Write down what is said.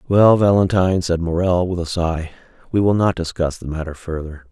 "Well, Valentine," said Morrel with a sigh, "we will not discuss the matter further.